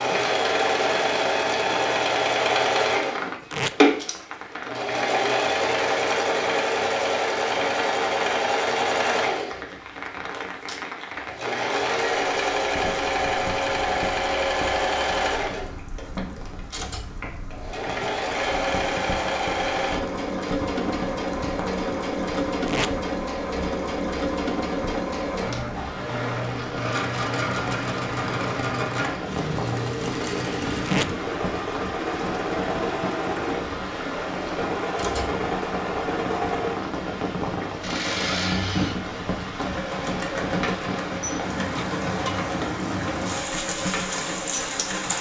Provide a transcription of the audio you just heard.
(no speech)